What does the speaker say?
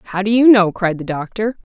"How do you know?" cried the doctor.